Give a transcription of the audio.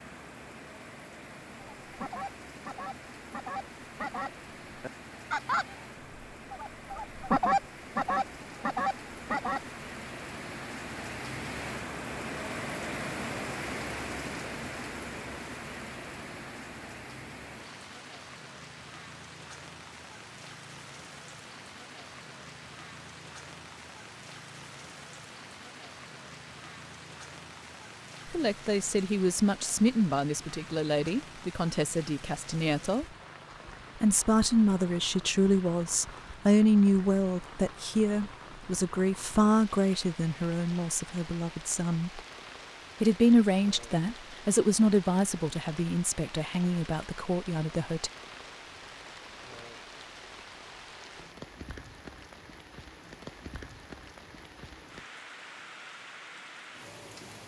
They said he was much smitten by this particular lady, the Contessa di Castagneto. And Spartan mother as she truly was, Ione knew well that here was a grief far greater than her own loss of her beloved son. It had been arranged that, as it was not advisable to have the inspector hanging about the courtyard of the hotel,